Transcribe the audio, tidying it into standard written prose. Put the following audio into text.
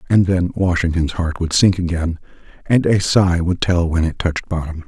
and then Washington's heart would sink again, and a sigh would tell when it touched bottom.